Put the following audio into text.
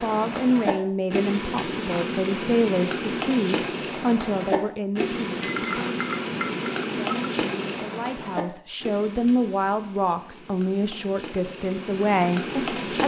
Fog and rain made it impossible for the sailors to see until they were in the teeth. Then again the lighthouse showed them the wild rocks only a short distance away.